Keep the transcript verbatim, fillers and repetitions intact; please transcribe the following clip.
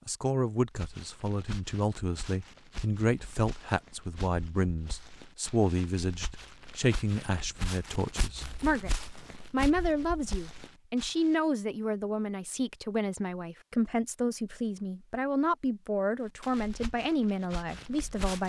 A score of woodcutters followed him tumultuously, in great felt hats with wide brims, swarthy-visaged, shaking ash from their torches. Margaret, my mother loves you, and she knows that you are the woman I seek to win as my wife. Compense those who please me, but I will not be bored or tormented by any man alive, least of all by